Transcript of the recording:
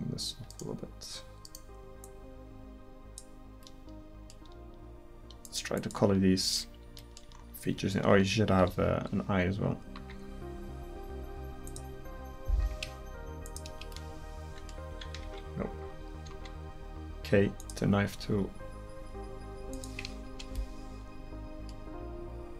this up a little bit. Let's try to color these features in. Oh, you should have an eye as well. Nope. K to knife tool.